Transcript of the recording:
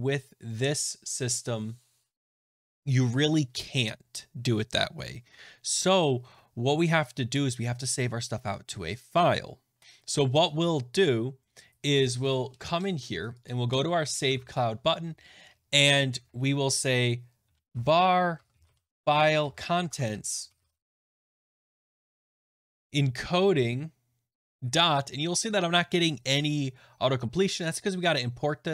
with this system, you really can't do it that way. So what we have to do is we have to save our stuff out to a file. So what we'll do is we'll come in here and we'll go to our Save Cloud button, and we will say bar file contents encoding dot, and you'll see that I'm not getting any auto completion. That's because we got to import this.